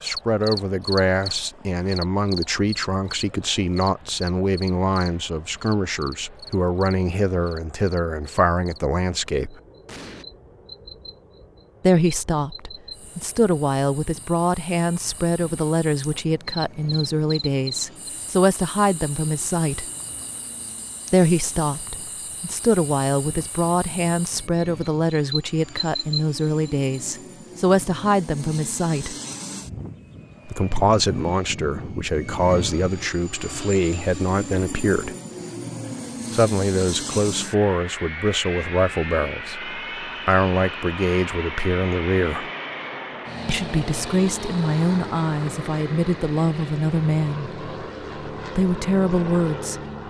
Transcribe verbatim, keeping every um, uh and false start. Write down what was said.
spread over the grass, and in among the tree trunks you could see knots and waving lines of skirmishers who are running hither and thither and firing at the landscape. There he stopped and stood a while with his broad hands spread over the letters which he had cut in those early days, so as to hide them from his sight. There he stopped and stood a while with his broad hands spread over the letters which he had cut in those early days, so as to hide them from his sight. The composite monster, which had caused the other troops to flee, had not then appeared. Suddenly those close forests would bristle with rifle barrels. Iron-like brigades would appear in the rear. I should be disgraced in my own eyes if I admitted the love of another man. They were terrible words,